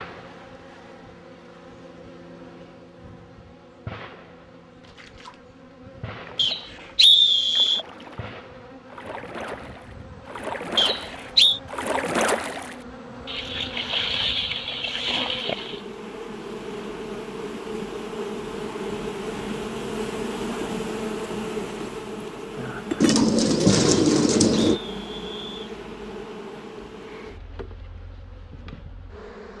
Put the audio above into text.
(no speech)